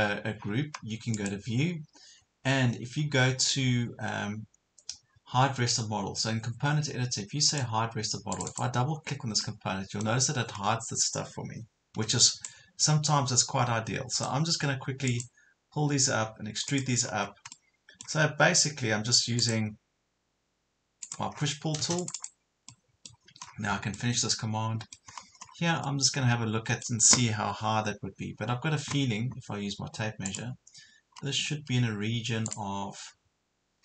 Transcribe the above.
a group, you can go to View, and if you go to Hide Rest of Model, so in Component Editor, if you say Hide Rest of Model, if I double click on this component, you'll notice that it hides this stuff for me, which is sometimes it's quite ideal. So I'm just going to quickly pull these up and extrude these up. So basically I'm just using my push-pull tool. Now I can finish this command. Here I'm just going to have a look at and see how hard that would be. But I've got a feeling if I use my tape measure, this should be in a region of